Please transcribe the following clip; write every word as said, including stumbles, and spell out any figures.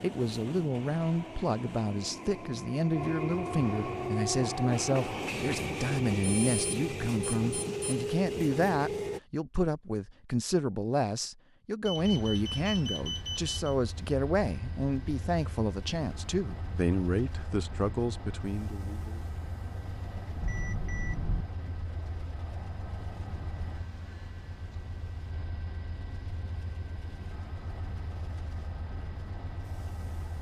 It was a little round plug about as thick as the end of your little finger. And I says to myself, there's a diamond in the nest you've come from. And you can't do that. You'll put up with considerable less. You'll go anywhere you can go, just so as to get away, and be thankful of the chance, too. They narrate the struggles between the leaders.